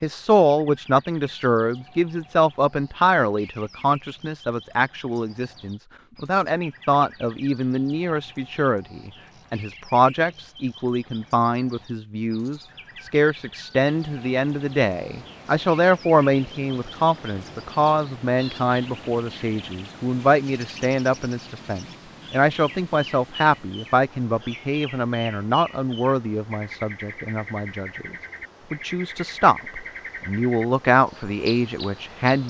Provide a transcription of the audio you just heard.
His soul, which nothing disturbs, gives itself up entirely to the consciousness of its actual existence without any thought of even the nearest futurity, and his projects, equally confined with his views, scarce extend to the end of the day. I shall therefore maintain with confidence the cause of mankind before the sages, who invite me to stand up in its defence, and I shall think myself happy if I can but behave in a manner not unworthy of my subject and of my judges, who choose to stop, and you will look out for the age at which, had